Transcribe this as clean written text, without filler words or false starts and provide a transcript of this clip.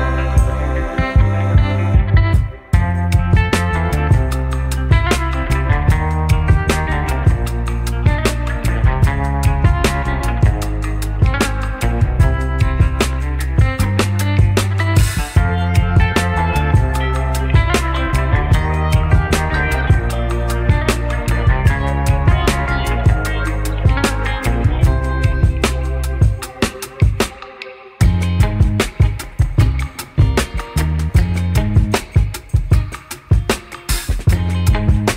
(no speech)